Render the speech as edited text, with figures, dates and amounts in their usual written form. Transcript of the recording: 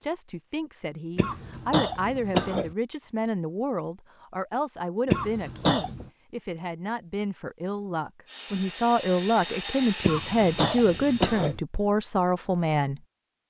Just to think, said he, I would either have been the richest man in the world, or else I would have been a king, if it had not been for ill luck. When he saw ill luck, it came into his head to do a good turn to poor sorrowful man.